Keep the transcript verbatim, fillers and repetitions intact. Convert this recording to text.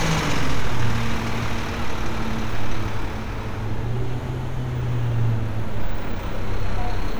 (no speech)